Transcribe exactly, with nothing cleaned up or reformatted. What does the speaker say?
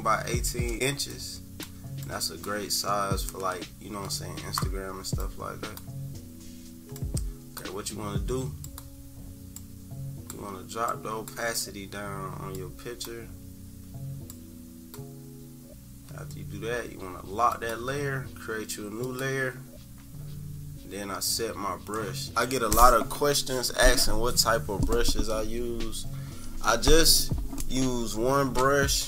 About eighteen inches. That's a great size for, like, you know what I'm saying, Instagram and stuff like that. Okay, what you want to do, you want to drop the opacity down on your picture. After you do that, you want to lock that layer, create you a new layer. Then I set my brush. I get a lot of questions asking what type of brushes I use. I just use one brush